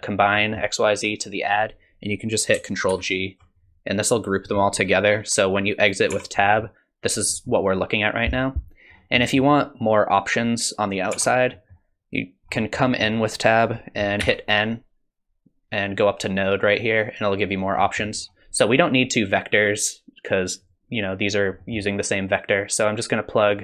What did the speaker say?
combine XYZ to the add, and you can just hit Control-G, and this will group them all together. So when you exit with tab, this is what we're looking at right now. And if you want more options on the outside, you can come in with tab and hit N and go up to node right here, and it'll give you more options. So we don't need 2 vectors because, you know, these are using the same vector. So I'm just going to plug